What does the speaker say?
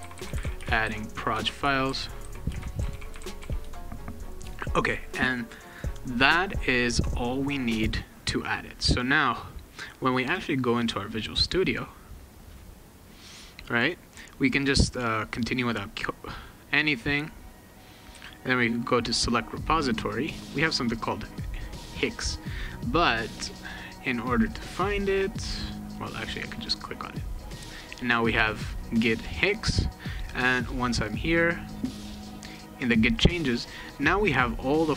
adding project files. Okay, and that is all we need to add it. So now when we actually go into our Visual Studio, right, we can just continue without anything, and then we can go to select repository. We have something called Hicks, but in order to find it, well, actually I can just click on it, and now we have git Hicks. And once I'm here in the git changes, now we have all the